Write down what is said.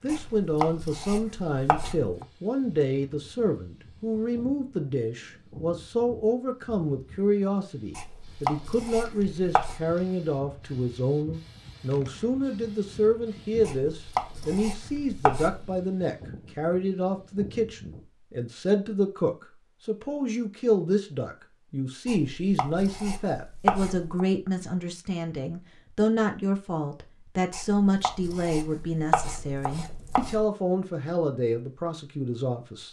This went on for some time till, one day, the servant who removed the dish was so overcome with curiosity that he could not resist carrying it off to his owner. No sooner did the servant hear this than he seized the duck by the neck, carried it off to the kitchen, and said to the cook, "Suppose you kill this duck. You see she's nice and fat." It was a great misunderstanding, though not your fault, that so much delay would be necessary. He telephoned for Halliday of the prosecutor's office.